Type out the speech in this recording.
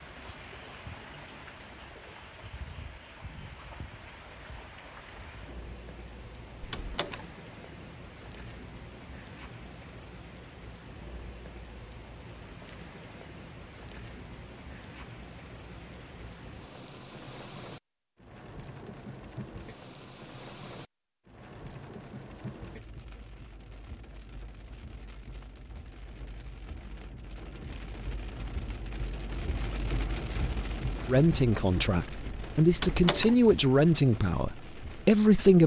renting contract and is to continue its renting power. Everything